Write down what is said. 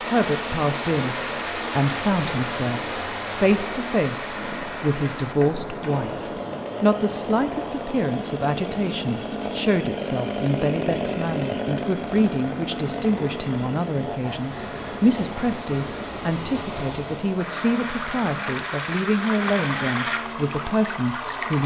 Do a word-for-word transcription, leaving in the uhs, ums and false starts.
Herbert passed in and found himself face to face with his divorced wife. Not the slightest appearance of agitation showed itself in Bennydeck's manner and good breeding, which distinguished him on other occasions. Missus Presty anticipated that he would see the propriety of leaving her alone again with the person whom